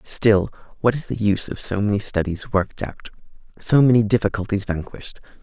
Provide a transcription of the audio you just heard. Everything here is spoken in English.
Still, what is the use of so many studies worked out, so many difficulties vanquished,